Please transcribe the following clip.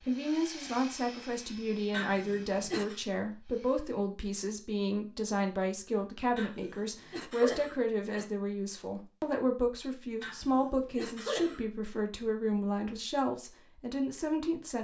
Convenience was not sacrificed to beauty in either desk or chair, but both the old pieces, being designed by skilled cabinet makers, were as decorative as they were useful. That where books were few, small bookcases should be preferred to a room lined with shelves, and in the 17th century